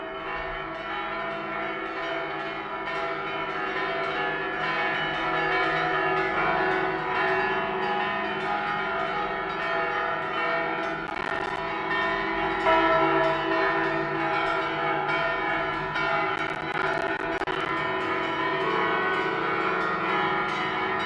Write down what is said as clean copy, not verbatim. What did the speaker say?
(no speech)